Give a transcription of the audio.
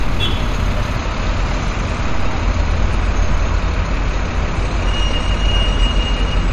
(no speech)